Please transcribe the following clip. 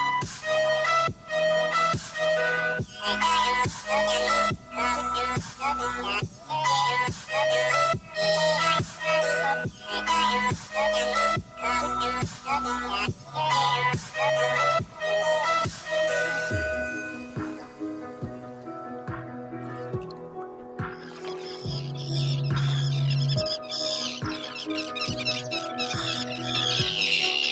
(no speech)